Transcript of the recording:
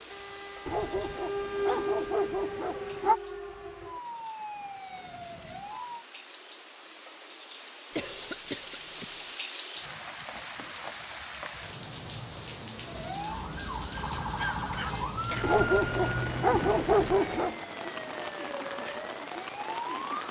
(no speech)